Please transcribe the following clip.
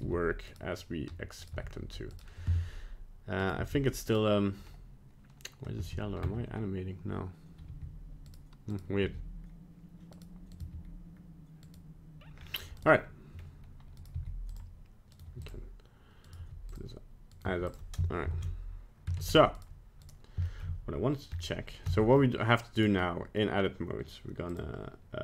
work as we expect them to. I think it's still why is this yellow? Am I animating? No. Weird. All right. We can put this eyes up. All right. So what I wanted to check. So what we have to do now in edit mode, we're gonna